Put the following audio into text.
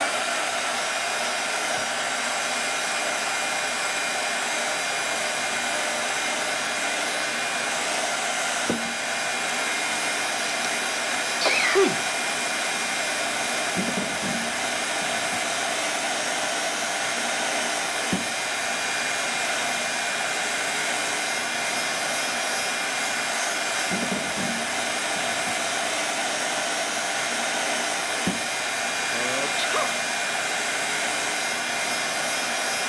(no speech)